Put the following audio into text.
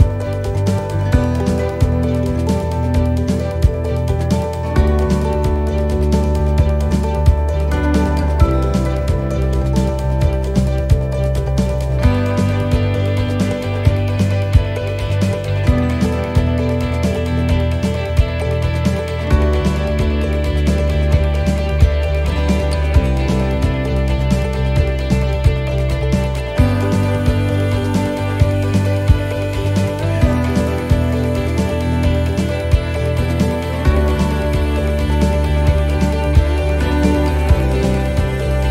(no speech)